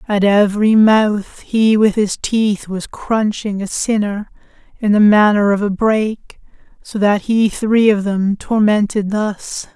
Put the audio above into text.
At every mouth he with his teeth was crunching a sinner in the manner of a brake, so that he 3 of them tormented thus